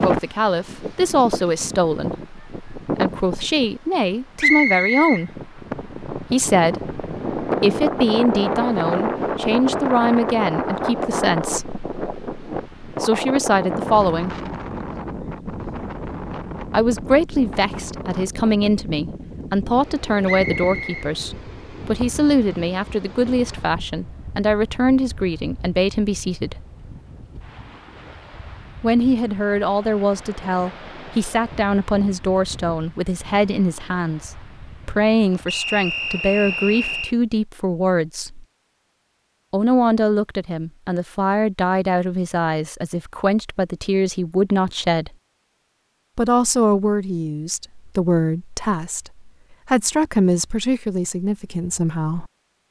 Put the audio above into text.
Quoth the Caliph, "This also is stolen." And quoth she, "Nay, 'tis my very own." He said, "If it be indeed thine own, change the rhyme again and keep the sense." So she recited the following. I was greatly vexed at his coming in to me, and thought to turn away the doorkeepers. But he saluted me after the goodliest fashion, and I returned his greeting and bade him be seated. When he had heard all there was to tell, he sat down upon his doorstone with his head in his hands, praying for strength to bear a grief too deep for words. Onawandah looked at him, and the fire died out of his eyes as if quenched by the tears he would not shed. But also a word he used, the word test, had struck him as particularly significant somehow.